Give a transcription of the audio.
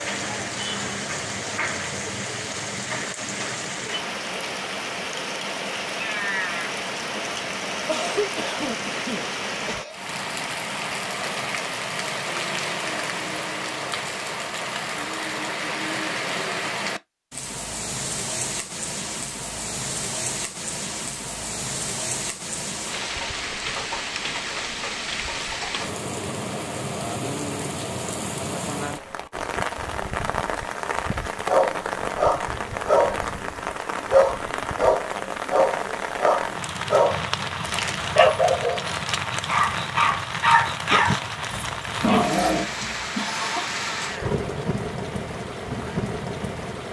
(no speech)